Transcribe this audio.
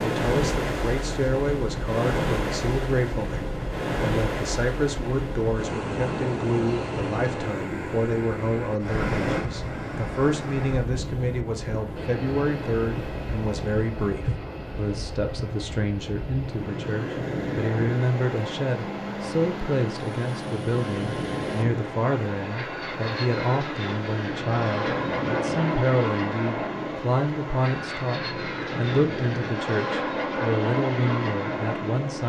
They told us that the great stairway was carved from the sea of grapevine, and that the cypress wood doors were kept in glue a lifetime before they were hung on their hinges. The first meeting of this committee was held February 3rd and was very brief. With steps of the stranger into the church, but he remembered a shed so placed against the building, near the farther end, that he had often, when a child, at some peril indeed, climbed upon its top, and looked into the church through a little window at one side